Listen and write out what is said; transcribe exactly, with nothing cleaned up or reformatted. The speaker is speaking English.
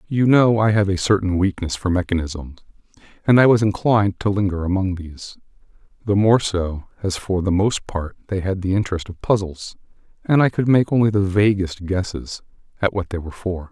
You know I have a certain weakness for mechanisms, and I was inclined to linger among these. The more so, as for the most part they had the interest of puzzles, and I could make only the vaguest guesses at what they were for.